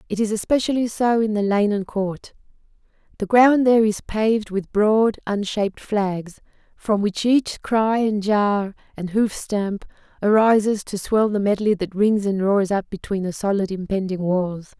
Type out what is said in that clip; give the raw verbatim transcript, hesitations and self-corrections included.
It is especially so in the Leynen Court. The ground there is paved with broad, unshaped flags, from which each cry and jar and hoof stamp arises to swell the medley that rings and roars up between the solid impending walls.